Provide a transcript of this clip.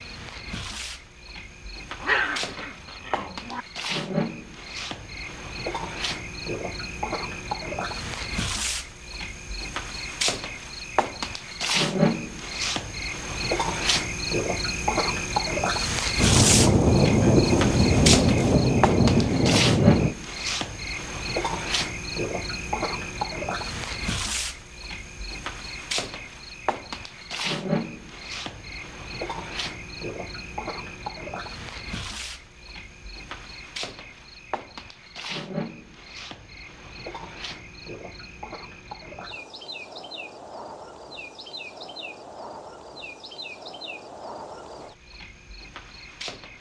(no speech)